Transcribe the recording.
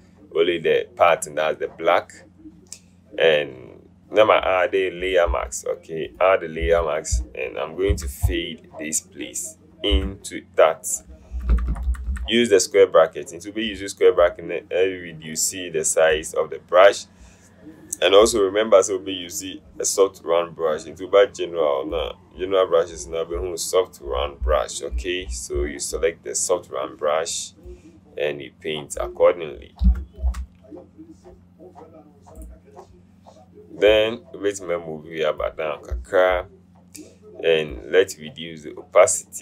only the part that's the black. And now I add the layer mask. Okay, add the layer mask, and I'm going to fade this place into that. Use the square bracket. It will be using square bracket and you see the size of the brush. And also remember, so be you see a soft round brush. Into bad general brush is now being soft round brush. Okay, so you select the soft round brush and you paint accordingly. Then let's move here back down kakra and let's reduce the opacity.